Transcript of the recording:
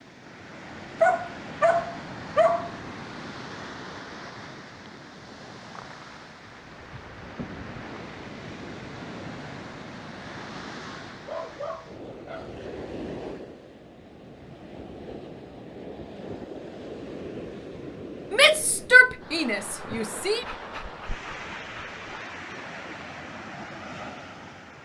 Mr. Penis, you see?